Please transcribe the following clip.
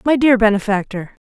My dear benefactor,